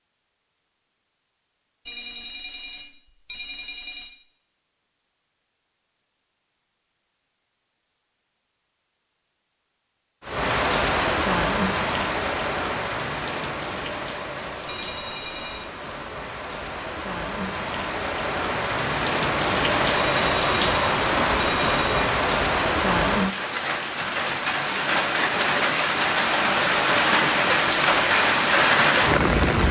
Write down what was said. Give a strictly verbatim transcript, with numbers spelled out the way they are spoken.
(no speech)